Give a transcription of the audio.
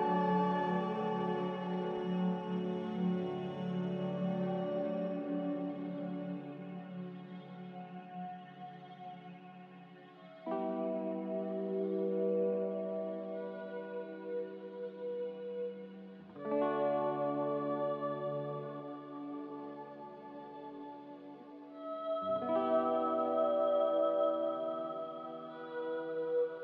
(no speech)